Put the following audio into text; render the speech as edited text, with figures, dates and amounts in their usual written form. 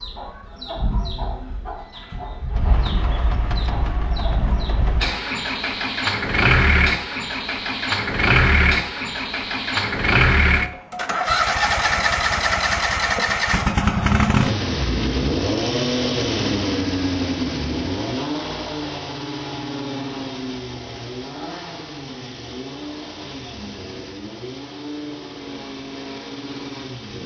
(no speech)